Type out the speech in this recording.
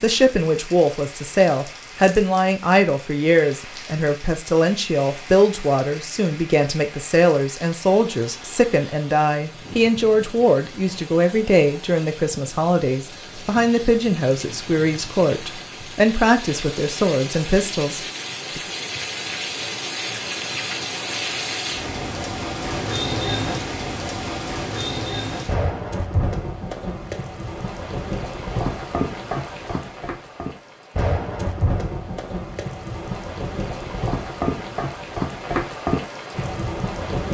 The ship in which Wolfe was to sail had been lying idle for years, and her pestilential bilge water soon began to make the sailors and soldiers sicken and die. He and George Warde used to go every day during the Christmas holidays behind the pigeon house at Squerryes Court, and practise with their swords and pistols.